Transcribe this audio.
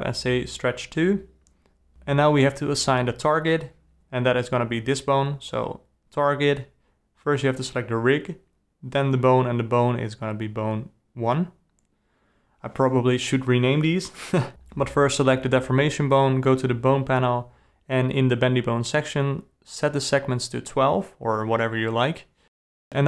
and say stretch 2. And now we have to assign the target, and that is going to be this bone. So target, first you have to select the rig, then the bone, and the bone is going to be bone 1. I probably should rename these, but first select the deformation bone, go to the bone panel, and in the bendy bone section, set the segments to 12 or whatever you like. And